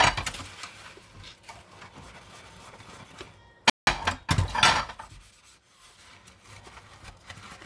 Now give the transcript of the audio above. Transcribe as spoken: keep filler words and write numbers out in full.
(no speech)